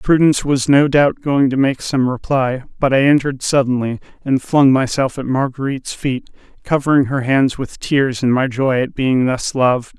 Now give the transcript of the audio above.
Prudence was no doubt going to make some reply, but I entered suddenly and flung myself at Marguerite's feet, covering her hands with tears in my joy at being thus loved.